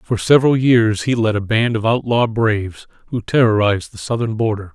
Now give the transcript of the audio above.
For several years he led a band of outlaw braves who terrorized the southern border.